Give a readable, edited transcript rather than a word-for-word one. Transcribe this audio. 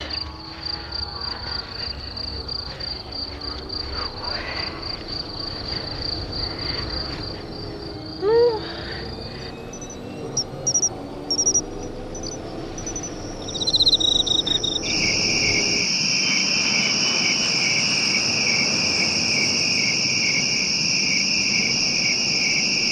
(no speech)